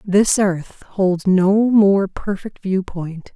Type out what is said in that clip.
This earth holds no more perfect viewpoint